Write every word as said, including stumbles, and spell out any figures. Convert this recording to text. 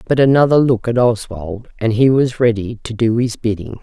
But another look at Oswald, and he was ready to do his bidding.